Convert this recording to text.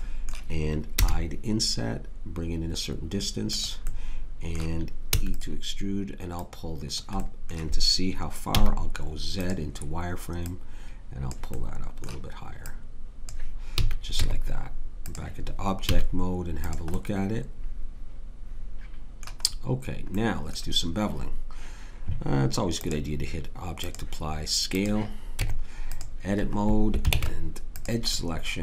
and I to inset, bring it in a certain distance, and E to extrude, and I'll pull this up, and to see how far, I'll go Z into wireframe, and I'll pull that up a little bit higher, just like that. Back into object mode and have a look at it. Okay, now let's do some beveling. It's always a good idea to hit object, apply, scale, edit mode, and edge selection.